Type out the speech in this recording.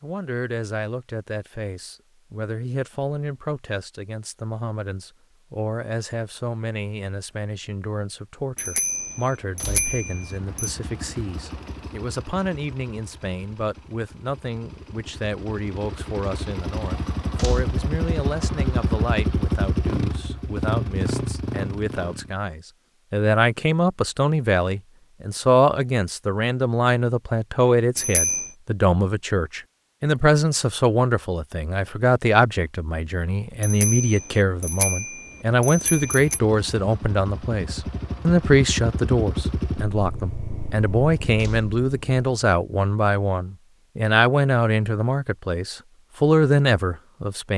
I wondered, as I looked at that face, whether he had fallen in protest against the Mohammedans, or, as have so many in a Spanish endurance of torture, martyred by pagans in the Pacific seas. It was upon an evening in Spain, but with nothing which that word evokes for us in the north, for it was merely a lessening of the light without dews, without mists, and without skies, that I came up a stony valley and saw against the random line of the plateau at its head the dome of a church. In the presence of so wonderful a thing, I forgot the object of my journey and the immediate care of the moment, and I went through the great doors that opened on the place. And the priest shut the doors and locked them, and a boy came and blew the candles out one by one, and I went out into the marketplace, fuller than ever of Spain.